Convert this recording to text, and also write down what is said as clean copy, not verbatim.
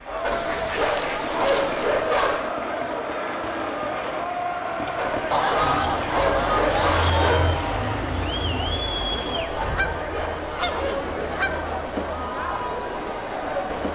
(no speech)